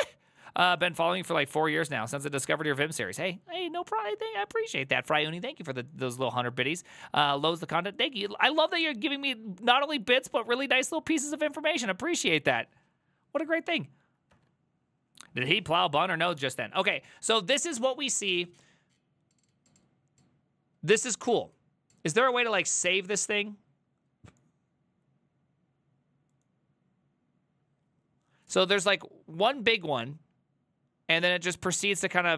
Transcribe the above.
Been following you for like 4 years now since I discovered your Vim series. Hey, no problem. I appreciate that, Fryuni. Thank you for those little 100 biddies. Loads the content. Thank you. I love that you're giving me not only bits, but really nice little pieces of information. Appreciate that. What a great thing. Did he plow bun or no just then? Okay, so this is what we see. This is cool. Is there a way to like save this thing? So there's like one big one, and then it just proceeds to kind of